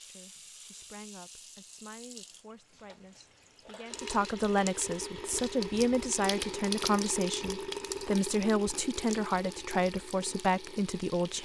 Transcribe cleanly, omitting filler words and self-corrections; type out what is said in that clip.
She sprang up, and smiling with forced brightness, began to talk of the Lennoxes with such a vehement desire to turn the conversation that Mr. Hale was too tender-hearted to try to force her back into the old